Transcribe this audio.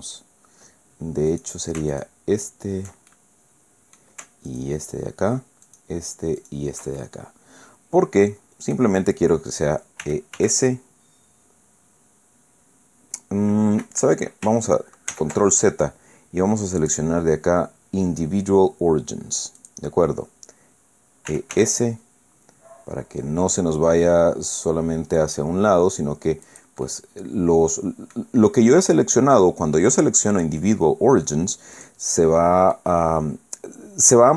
De hecho sería este y este de acá, este y este de acá. ¿Por qué? Simplemente quiero que sea S. ¿Sabe qué? Vamos a control Z y vamos a seleccionar de acá Individual Origins. ¿De acuerdo? S, para que no se nos vaya solamente hacia un lado, sino que pues lo que yo he seleccionado, cuando yo selecciono Individual Origins, se va a